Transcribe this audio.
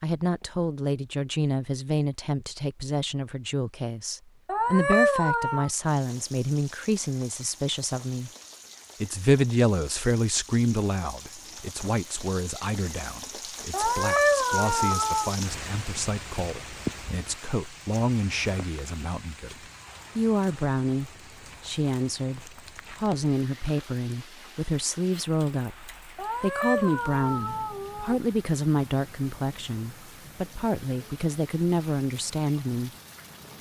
I had not told Lady Georgina of his vain attempt to take possession of her jewel case, and the bare fact of my silence made him increasingly suspicious of me. Its vivid yellows fairly screamed aloud. Its whites were as eiderdown, its blacks glossy as the finest anthracite coal, and its coat long and shaggy as a mountain goat. "You are Brownie," she answered, pausing in her papering, with her sleeves rolled up. They called me Brownie, partly because of my dark complexion, but partly because they could never understand me.